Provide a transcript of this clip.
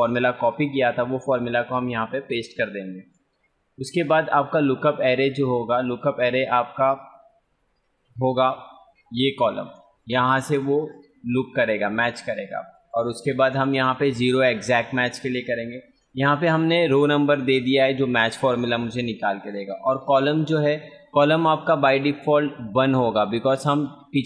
Formula copy किया था वो फॉर्मूला को हम यहाँ पे पेस्ट कर देंगे। उसके बाद आपका लुकअप एरे जो होगा, लुकअप एरे आपका होगा ये कॉलम, यहाँ से वो लुक करेगा, मैच करेगा। और उसके बाद हम यहाँ पे 0 एग्जैक्ट मैच के लिए करेंगे। यहाँ पे हमने रो नंबर दे दिया है जो मैच फॉर्मूला मुझे निकाल के देगा। और कॉलम जो है, कॉलम आपका बाय डिफ़ॉल्ट 1 होगा, बिकॉज हम